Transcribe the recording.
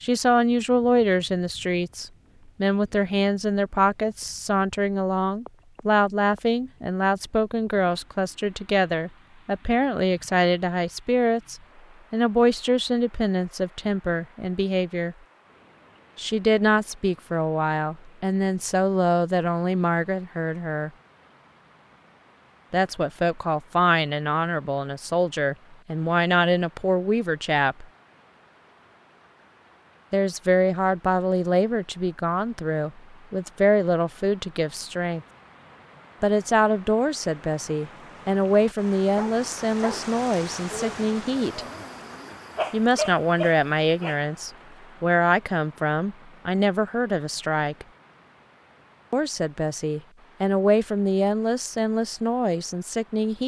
She saw unusual loiterers in the streets, men with their hands in their pockets sauntering along, loud laughing, and loud-spoken girls clustered together, apparently excited to high spirits and a boisterous independence of temper and behavior. She did not speak for a while, and then so low that only Margaret heard her. "That's what folk call fine and honorable in a soldier, and why not in a poor weaver chap?" "There's very hard bodily labor to be gone through, with very little food to give strength." "But it's out of doors," said Bessie, "and away from the endless noise and sickening heat." "You must not wonder at my ignorance. Where I come from, I never heard of a strike." "Of course," said Bessie, "and away from the endless noise and sickening heat."